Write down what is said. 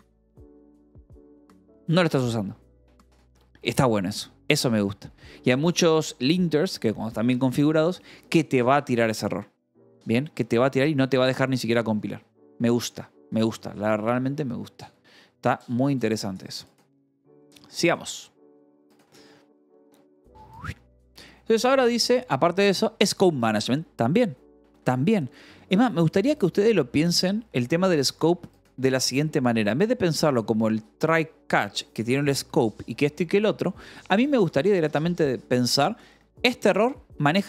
No lo estás usando. Está bueno eso. Eso me gusta. Y hay muchos linters que cuando están bien configurados, que te va a tirar ese error. Bien, que te va a tirar y no te va a dejar ni siquiera compilar. Me gusta. Realmente me gusta. Está muy interesante eso. Sigamos. Entonces ahora dice, aparte de eso, Scope Management también. Es más, me gustaría que ustedes lo piensen, el tema del scope, de la siguiente manera. En vez de pensarlo como el try catch que tiene el scope y que este y que el otro, a mí me gustaría directamente pensar, este error maneja